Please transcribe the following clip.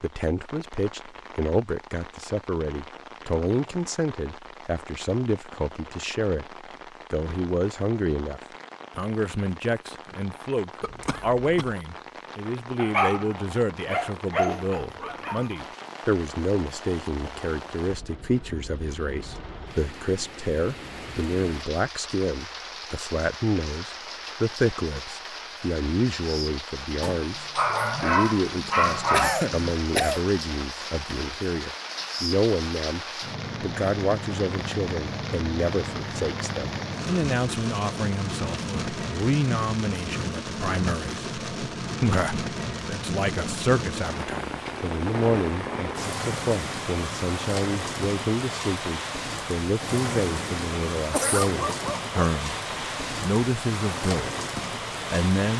The tent was pitched, and Olbert got the supper ready. Toline consented, after some difficulty, to share it, though he was hungry enough. Congressman Jex and Fluke are wavering. It is believed they will desert the execrable bill Monday. There was no mistaking the characteristic features of his race. The crisp hair, the nearly black skin, the flattened nose, the thick lips, the unusual length of the arms, immediately classed him among the aborigines of the interior. No one, ma'am, but God watches over children and never forsakes them. An announcement offering himself for renomination at the primaries. It's like a circus advertisement. But in the morning, at 6 o'clock, when the sunshine woke into sleepers, they looked in vain for the little Australians. Hearn notices of Bill, and then